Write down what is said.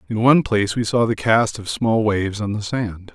In one place we saw the cast of small waves on the sand.